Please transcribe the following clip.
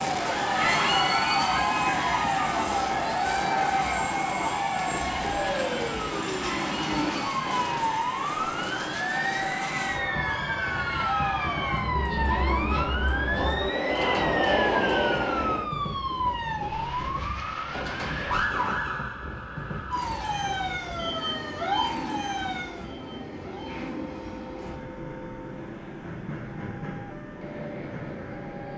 (no speech)